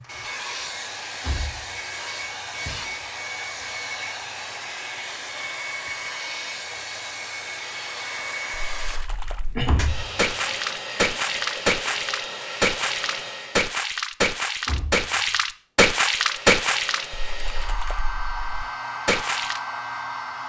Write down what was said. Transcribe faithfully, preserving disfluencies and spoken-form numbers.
(no speech)